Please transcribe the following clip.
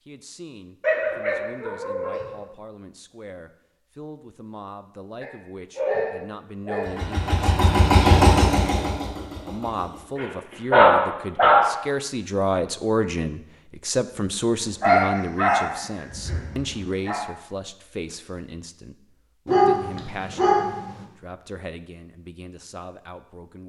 He had seen, from his windows in Whitehall Parliament Square, filled with a mob the like of which had not been known in England. A mob full of a fury that could scarcely draw its origin except from sources beyond the reach of sense. Then she raised her flushed face for an instant, looked at him passionately, dropped her head again, and began to sob out broken words.